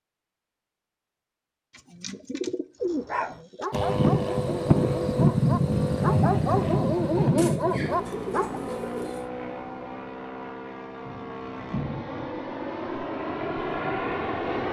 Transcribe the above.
(no speech)